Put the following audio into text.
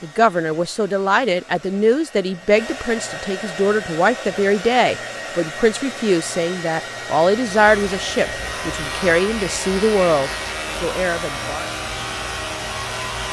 The governor was so delighted at the news that he begged the prince to take his daughter to wife that very day, but the prince refused, saying that all he desired was a ship which would carry him to see the world. So Arab embarked.